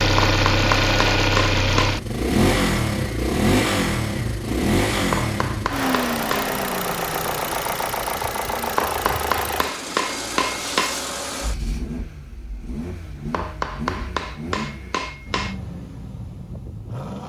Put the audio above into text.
(no speech)